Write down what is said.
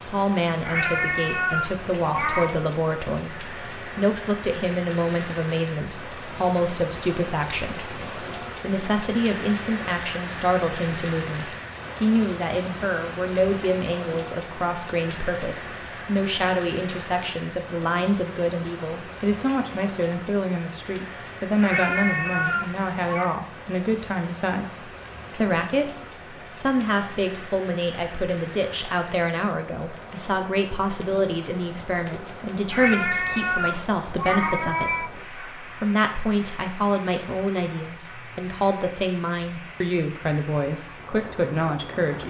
A tall man entered the gate and took the walk toward the laboratory. Noakes looked at him in a moment of amazement, almost of stupefaction. The necessity of instant action startled him to movement. He knew that in her were no dim angles of cross-grained purpose, no shadowy intersections of the lines of good and evil. It is so much nicer than fiddling on the street, but then I got none of the money, and now I have it all, and a good time besides. The racket? Some half-baked fulminate I put in the ditch out there an hour ago. I saw great possibilities in the experiment, and determined to keep for myself the benefits of it. From that point, I followed my own ideas, and called the thing mine. For you, cried the boys, quick to acknowledge courage